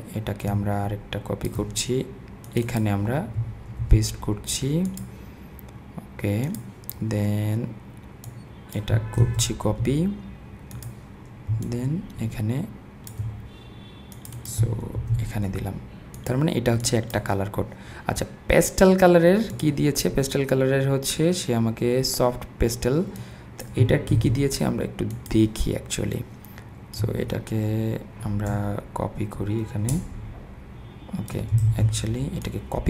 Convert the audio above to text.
এটাকে আমরা আরেকটা কপি করছি, এখানে আমরা পেস্ট করছি। ওকে, দেন এটা করছি কপি, দেন এখানে এখানে দিলাম। তার মানে এটা হচ্ছে একটা কালার কোড। আচ্ছা, পেস্টেল কালারের কি দিয়েছে? পেস্টেল কালারের হচ্ছে সে আমাকে সফট পেস্টেল, এটা কি দিয়েছে আমরা একটু দেখি অ্যাকচুয়ালি। সো এটাকে আমরা কপি করি এখানে। ওকে, অ্যাকচুয়ালি এটাকে কপি